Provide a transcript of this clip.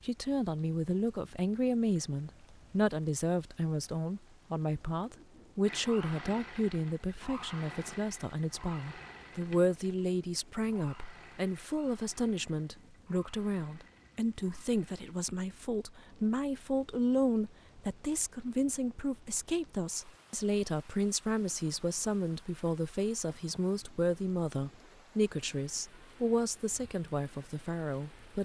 She turned on me with a look of angry amazement, not undeserved, I must own, on my part, which showed her dark beauty in the perfection of its luster and its power. The worthy lady sprang up, and full of astonishment, looked around. And to think that it was my fault alone, that this convincing proof escaped us! Later, Prince Ramesses was summoned before the face of his most worthy mother, Nikotris, who was the second wife of the pharaoh, but